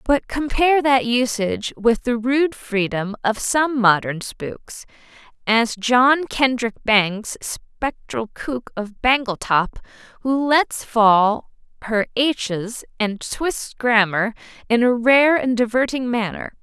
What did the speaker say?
But compare that usage with the rude freedom of some modern spooks. As John Kendrick Banks, spectral kook of Bangletop, who lets fall her H's and twists grammar in a rare and diverting manner.